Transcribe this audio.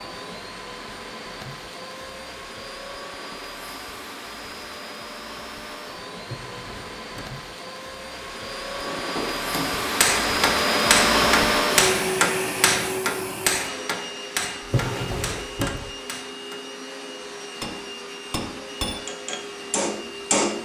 (no speech)